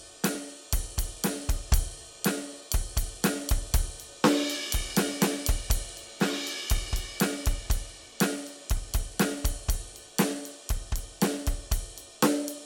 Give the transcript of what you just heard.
(no speech)